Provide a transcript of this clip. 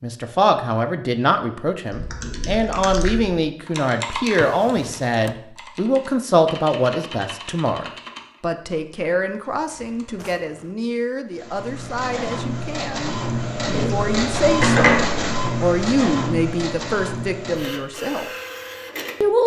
Mr. Fogg, however, did not reproach him, and on leaving the Cunard pier only said, "We will consult about what is best tomorrow. But take care in crossing to get as near the other side as you can before you say so, or you may be the first victim yourself."